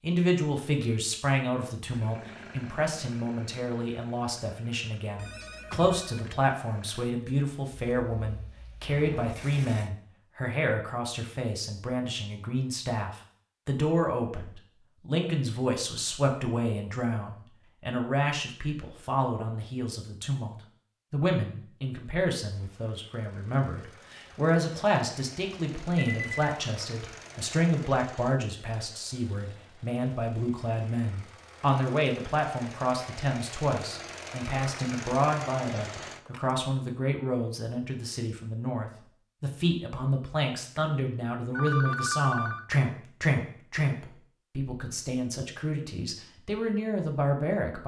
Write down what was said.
Individual figures sprang out of the tumult, impressed him momentarily, and lost definition again. Close to the platform swayed a beautiful, fair woman, carried by 3 men, her hair across her face and brandishing a green staff. The door opened. Lincoln's voice was swept away and drowned, and a rash of people followed on the heels of the tumult. The women, in comparison with those Graham remembered, were as a class distinctly plain and flat-chested. A string of black barges passed seaward, manned by blue-clad men. On their way, the platform crossed the Thames twice, and passed in a broad viaduct across one of the great roads that entered the city from the north. The feet upon the planks thundered now to the rhythm of the song. Tramp, tramp, tramp. People could stand such crudities. They were nearer the barbaric